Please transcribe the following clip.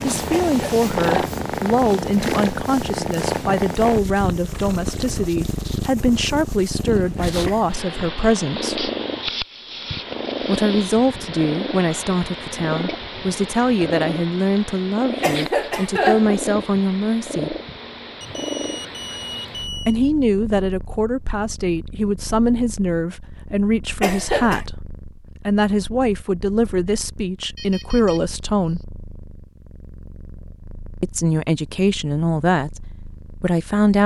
His feeling for her, lulled into unconsciousness by the dull round of domesticity, had been sharply stirred by the loss of her presence. What I resolved to do when I started for town was to tell you that I had learned to love you and to throw myself on your mercy. And he knew that at 8:15 he would summon his nerve and reach for his hat, and that his wife would deliver this speech in a querulous tone. It's in your education and all that, but I found out